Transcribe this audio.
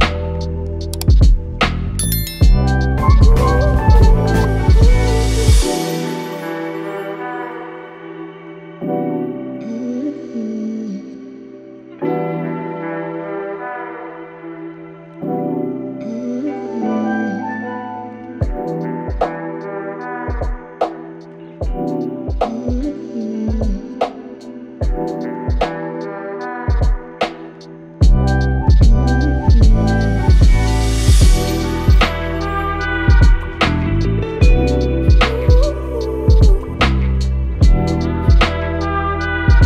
(no speech)